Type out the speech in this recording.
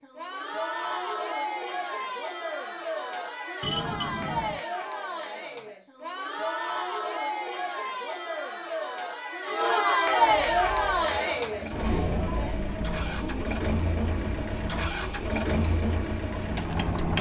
(no speech)